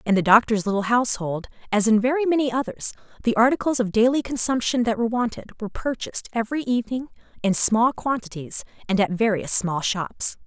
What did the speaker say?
In the doctor's little household, as in very many others, the articles of daily consumption that were wanted were purchased every evening in small quantities and at various small shops.